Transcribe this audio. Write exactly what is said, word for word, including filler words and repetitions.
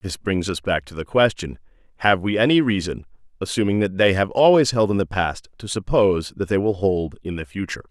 This brings us back to the question, have we any reason, assuming that they have always held in the past, to suppose that they will hold in the future?